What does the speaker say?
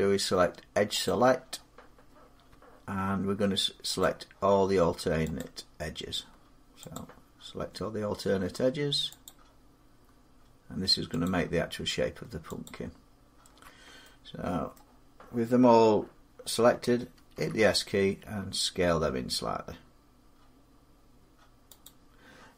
do is select Edge Select, and we're going to select all the alternate edges. So select all the alternate edges, and this is going to make the actual shape of the pumpkin. So with them all selected, hit the S key and scale them in slightly.